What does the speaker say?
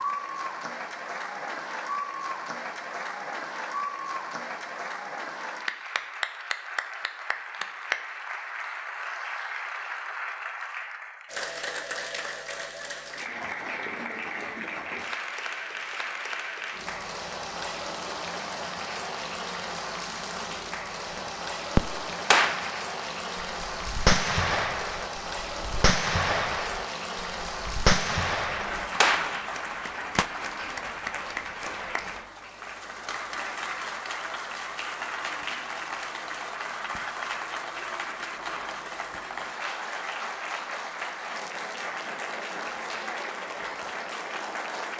(no speech)